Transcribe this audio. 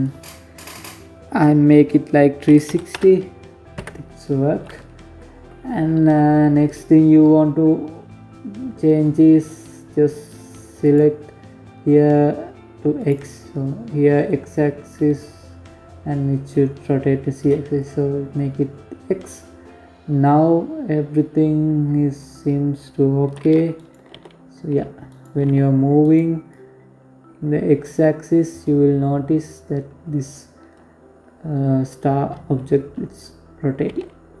I make it like 360. This work. And next thing you want to change is just select here to X. So here X axis, and it should rotate to Z axis, so make it X. Now everything seems to okay. So yeah, when you are moving in the X axis, you will notice that this star object is rotating.